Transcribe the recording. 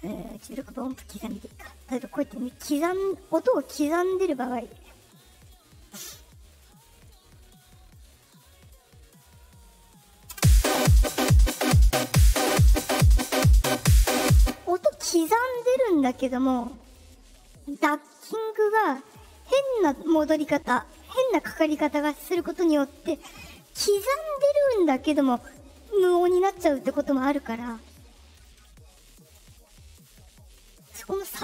ちょっと音符刻んでいくか。例えばこうやってね、音を刻んでる場合。音刻んでるんだけども、ダッキングが変な戻り方、変なかかり方がすることによって、刻んでるんだけども、無音になっちゃうってこともあるから、そこの差